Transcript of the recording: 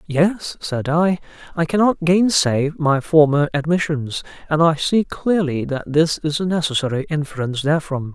"Yes," said I cannot gainsay my former admissions, and I see clearly that this is a necessary inference therefrom.